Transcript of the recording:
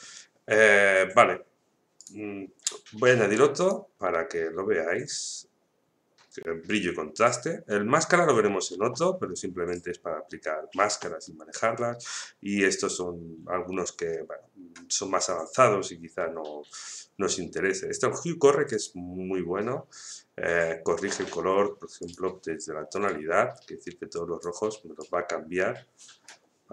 Vale. Voy a añadir otro para que lo veáis. Brillo y contraste. El máscara lo veremos en otro, pero simplemente es para aplicar máscaras y manejarlas. Y estos son algunos que son más avanzados y quizá no nos interese. Este Hue Corre, que es muy bueno. Corrige el color, por ejemplo, desde la tonalidad, es decir, que todos los rojos me los va a cambiar